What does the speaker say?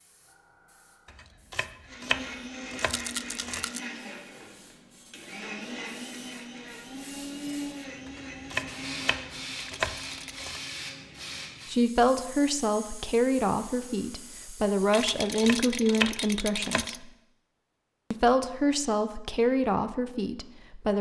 She felt herself carried off her feet by the rush of incoherent impressions. She felt herself carried off her feet